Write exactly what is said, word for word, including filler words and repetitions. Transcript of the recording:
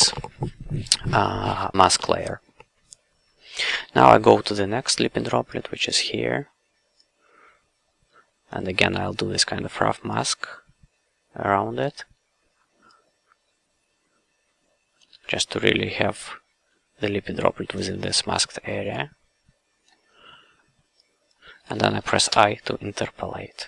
uh, mask layer. Now I go to the next Lippy droplet, which is here. And again, I'll do this kind of rough mask around it, just to really have the Lippy droplet within this masked area. And then I press I to interpolate.